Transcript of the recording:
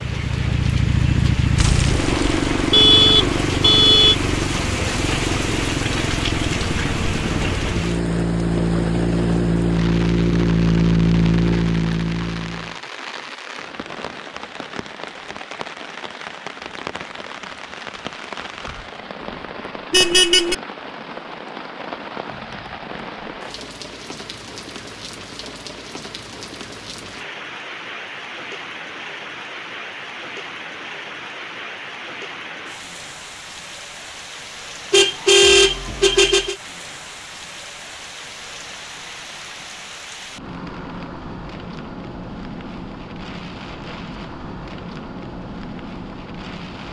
(no speech)